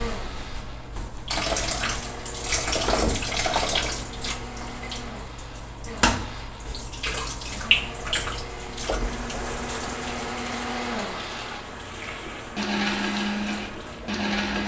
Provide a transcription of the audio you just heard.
(no speech)